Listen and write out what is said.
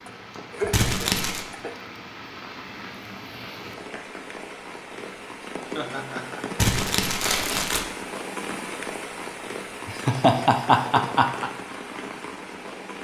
(no speech)